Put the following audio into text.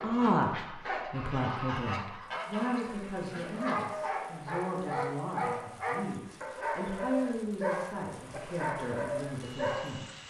Ah, erklärt Peter. Ja, because the ants absorbed as water, entirely lose the sight of the character of Louis XIV.